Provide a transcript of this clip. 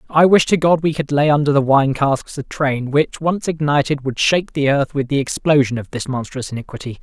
I wish to God we could lay under the wine casks a train which, once ignited, would shake the earth with the explosion of this monstrous iniquity.